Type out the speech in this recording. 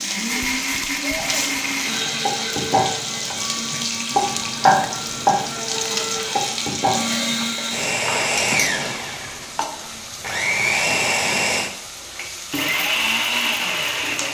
(no speech)